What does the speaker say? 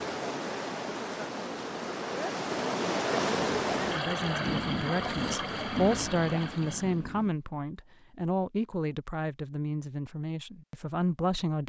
Dozens of different directions, all starting from the same common point, and all equally deprived of the means of information. Of unblushing